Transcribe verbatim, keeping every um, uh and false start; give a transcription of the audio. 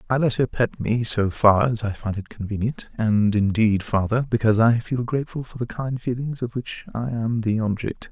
I let her pet me so far as I find it convenient, and indeed farther, because I feel grateful for the kind feelings of which I am the object.